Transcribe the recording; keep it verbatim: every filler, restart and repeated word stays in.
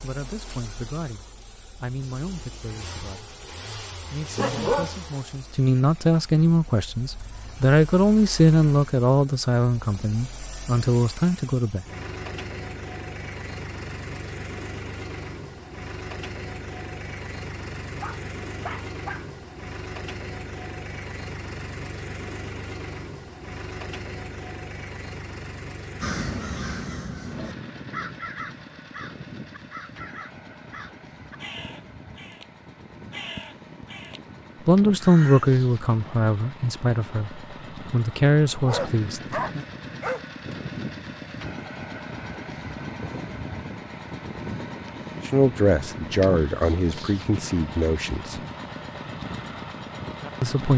But at this point, Bugatti, I mean my own Victoria Bugatti, made such impressive motions to me not to ask any more questions that I could only sit and look at all the silent company until it was time to go to bed. Blunderstone Rookery would come, however, in spite of her, when the carrier's horse pleased. Traditional dress jarred on his preconceived notions. Disappointed